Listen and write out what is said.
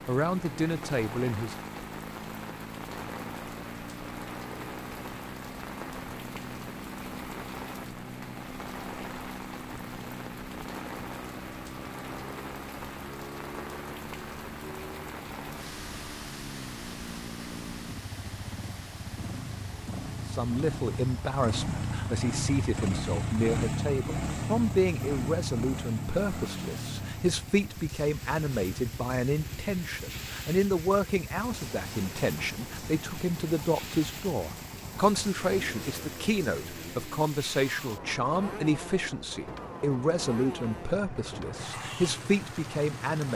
around the dinner table in his some little embarrassment as he seated himself near her table. From being irresolute and purposeless, his feet became animated by an intention, and in the working out of that intention, they took him to the doctor's door. Concentration is the keynote of conversational charm and efficiency. Irresolute and purposeless, his feet became animated